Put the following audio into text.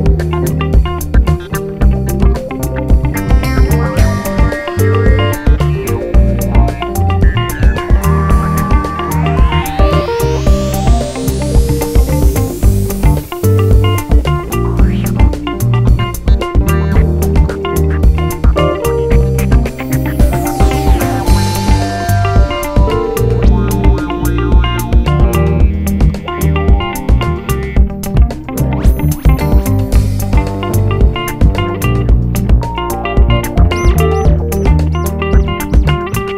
(no speech)